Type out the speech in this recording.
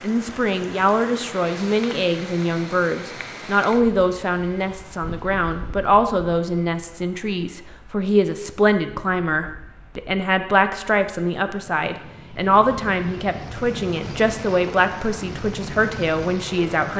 In spring, Yowler destroys many eggs and young birds, not only those found in nests on the ground, but also those in nests in trees, for he is a splendid climber, and had black stripes on the upper side, and all the time he kept twitching it just the way Black Pussy twitches her tail when she is out hunting.